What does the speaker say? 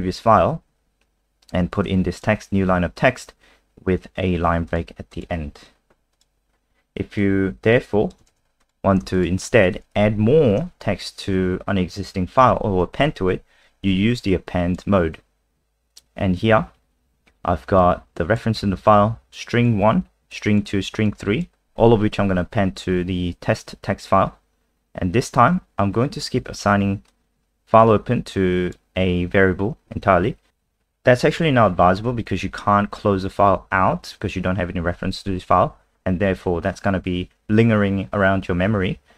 previous file and put in this text, new line of text with a line break at the end. If you therefore want to instead add more text to an existing file or append to it, you use the append mode. And here I've got the reference in the file, string 1, string 2, string 3, all of which I'm going to append to the test text file. And this time I'm going to skip assigning file open to a variable entirely. That's actually not advisable because you can't close the file out because you don't have any reference to this file, and therefore that's going to be lingering around your memory.